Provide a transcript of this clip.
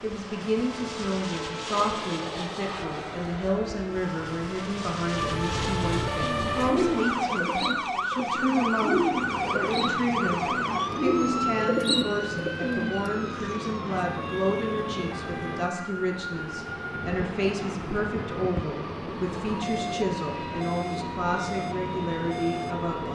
It was beginning to snow again, softly and thickly, and the hills and river were hidden behind a misty white veil. Rose hates her. She'll turn them out, but ill-treat her. It was tanned and bursting, and the warm crimson blood glowed in her cheeks with a dusky richness, and her face was a perfect oval, with features chiseled in almost classic regularity of outline.